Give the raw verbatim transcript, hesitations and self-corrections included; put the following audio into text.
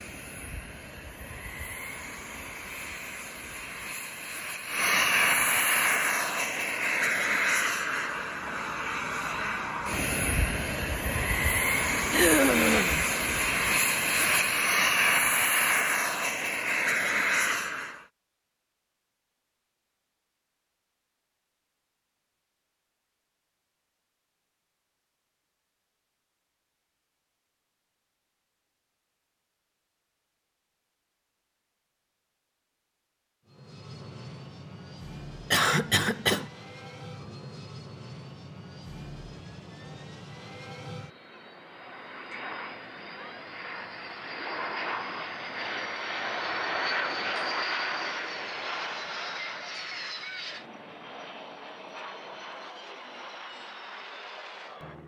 (no speech)